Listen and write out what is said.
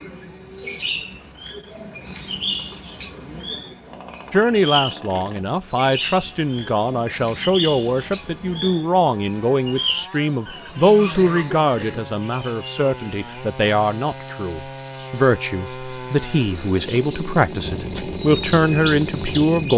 Journey lasts long enough. I trust in God I shall show your worship that you do wrong in going with the stream of those who regard it as a matter of certainty that they are not true. Virtue, that he who is able to practice it will turn her into pure gold.